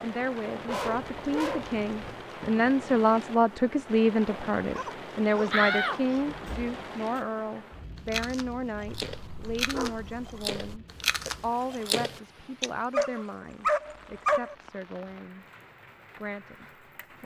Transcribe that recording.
And therewith he brought the queen to the king, and then Sir Launcelot took his leave and departed, and there was neither king, duke, nor earl, baron nor knight, lady nor gentlewoman, but all they wept as people out of their minds, except Sir Gawain. Granted.